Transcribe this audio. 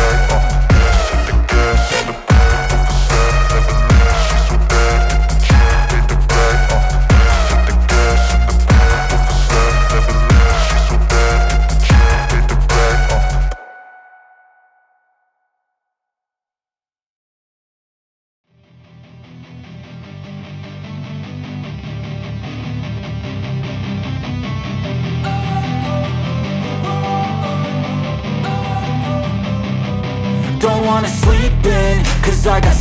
Don't wanna sleep in, cause I got